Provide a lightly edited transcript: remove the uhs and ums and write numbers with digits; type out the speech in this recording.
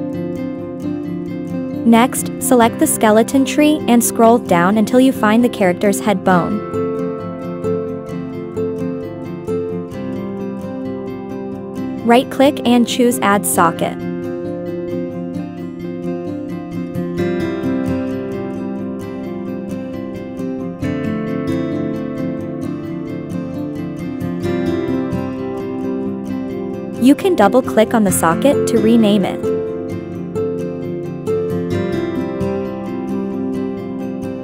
Next, select the skeleton tree and scroll down until you find the character's head bone. Right-click and choose Add Socket. You can double-click on the socket to rename it.